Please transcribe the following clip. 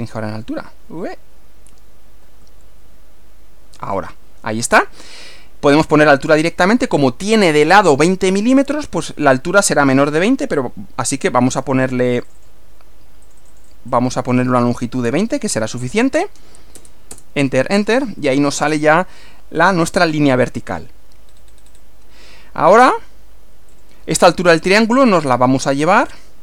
Ahora en altura. Ahora, ahí está. Podemos poner altura directamente. Como tiene de lado 20 milímetros, pues la altura será menor de 20, pero así que vamos a ponerle una longitud de 20, que será suficiente. Enter, enter, y ahí nos sale ya nuestra línea vertical. Ahora, esta altura del triángulo nos la vamos a llevar